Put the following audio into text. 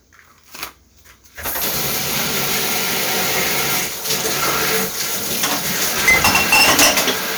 (no speech)